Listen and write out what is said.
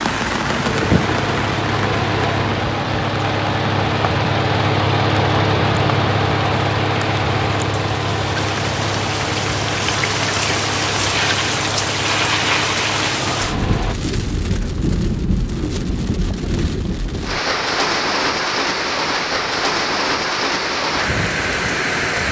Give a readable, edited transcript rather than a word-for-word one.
(no speech)